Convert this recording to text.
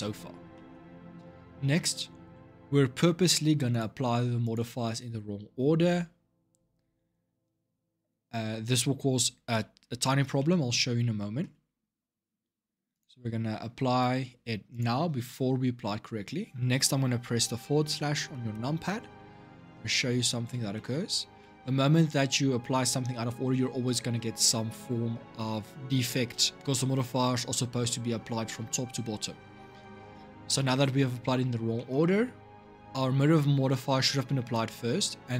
so far. Next, we're purposely going to apply the modifiers in the wrong order. This will cause a tiny problem. I'll show you in a moment. So we're going to apply it now before we apply it correctly. Next, I'm going to press the / on your numpad. I'll show you something that occurs. The moment that you apply something out of order, you're always going to get some form of defect because the modifiers are supposed to be applied from top to bottom. So now that we have applied in the wrong order, our mirror modifier should have been applied first, and